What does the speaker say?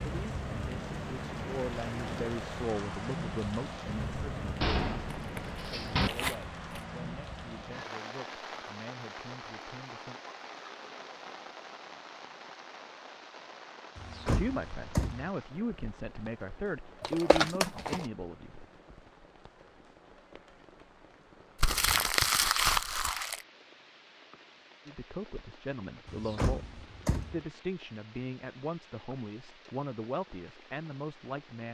Language very slow with a look of remote and impersonal. Then next to the gentle look, the man had turned to return to some... You, my friend. Now if you would consent to make our third, it would be most amiable of you. To cope with this gentleman, the lone wolf. The distinction of being at once the homeliest, one of the wealthiest, and the most liked man